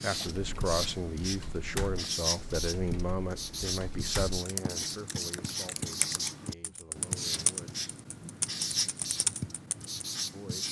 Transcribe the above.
After this crossing, the youth assure himself that at any moment they might be settling in fearfully assaulted from the caves of the lonely woods. Boys